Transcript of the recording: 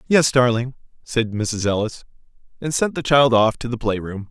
"Yes, darling," said Mrs. Ellis, and sent the child off to the playroom.